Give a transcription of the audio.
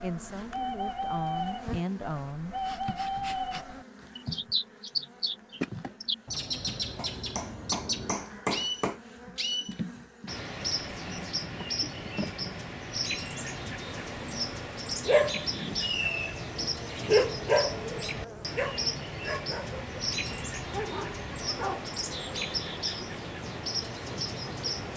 And so he moved on and on.